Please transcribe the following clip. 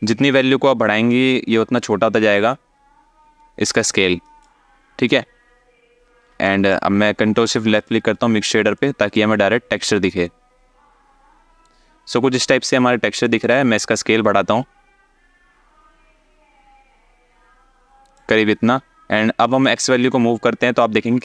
जितनी वैल्यू को आप बढ़ाएंगे ये उतना छोटा होता जाएगा इसका स्केल, ठीक है। एंड अब मैं कंट्रोल शिफ्ट लेफ्ट क्लिक करता हूँ मिक्स शेडर पे ताकि हमें डायरेक्ट टेक्सचर दिखे। सो कुछ इस टाइप से हमारा टेक्सचर दिख रहा है। मैं इसका स्केल बढ़ाता हूँ करीब इतना। एंड अब हम एक्स वैल्यू को मूव करते हैं तो आप देखेंगे